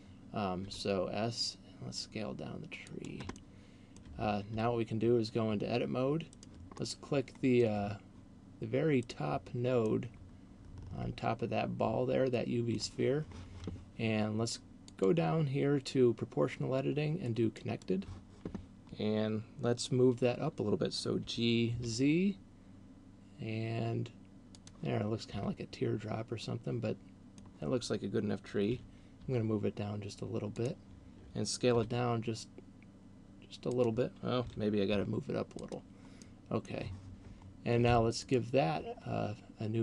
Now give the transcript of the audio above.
So S, let's scale down the tree. Now what we can do is go into edit mode. Let's click the very top node on top of that ball there, that UV sphere, and let's go down here to proportional editing and do connected, and let's move that up a little bit. So GZ, and there, it looks kind of like a teardrop or something, but that looks like a good enough tree. I'm going to move it down just a little bit and scale it down just a little bit. Oh, maybe I got to move it up a little. Okay, and now let's give that a new